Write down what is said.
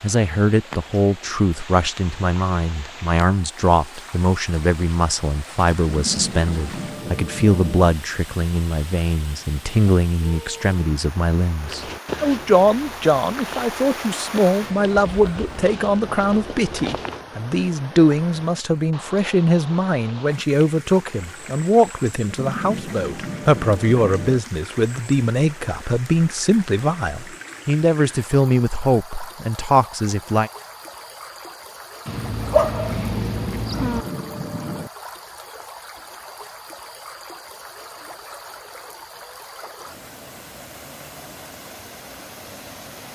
As I heard it, the whole truth rushed into my mind. My arms dropped, the motion of every muscle and fiber was suspended. I could feel the blood trickling in my veins and tingling in the extremities of my limbs. Oh, John, John, if I thought you small, my love would take on the crown of pity. And these doings must have been fresh in his mind when she overtook him and walked with him to the houseboat. Her bravura business with the demon egg cup had been simply vile. He endeavors to fill me with hope and talks as if like...